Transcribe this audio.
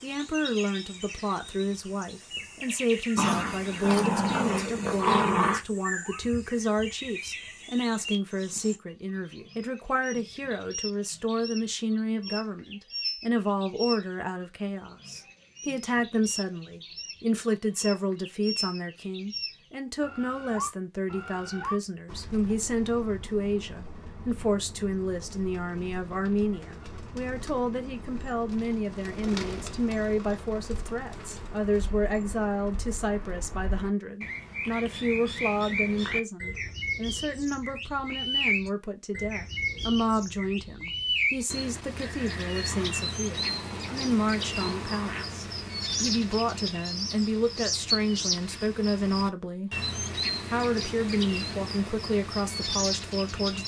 The Emperor learnt of the plot through his wife, and saved himself by the bold expedient of going at once to one of the 2 Khazar chiefs and asking for a secret interview. It required a hero to restore the machinery of government and evolve order out of chaos. He attacked them suddenly, inflicted several defeats on their king, and took no less than 30,000 prisoners, whom he sent over to Asia and forced to enlist in the army of Armenia. We are told that he compelled many of their inmates to marry by force of threats. Others were exiled to Cyprus by the hundred. Not a few were flogged and imprisoned, and a certain number of prominent men were put to death. A mob joined him. He seized the cathedral of St. Sophia, and then marched on the palace. He'd be brought to them, and be looked at strangely and spoken of inaudibly. Howard appeared beneath, walking quickly across the polished floor towards